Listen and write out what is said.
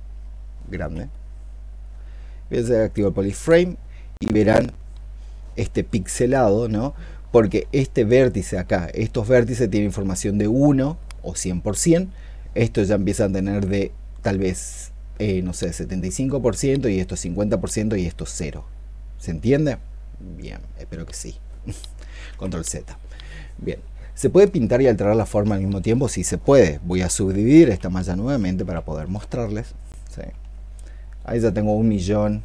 grande. Voy a hacer activo el polyframe y verán este pixelado, ¿no? Porque este vértice acá, estos vértices tienen información de 1 o 100%. Estos ya empiezan a tener de tal vez, no sé, 75% y esto 50% y esto 0. ¿Se entiende? Bien, espero que sí. Control Z. Bien. ¿Se puede pintar y alterar la forma al mismo tiempo? Sí, se puede. Voy a subdividir esta malla nuevamente para poder mostrarles. ¿Sí? Ahí ya tengo 1.000.000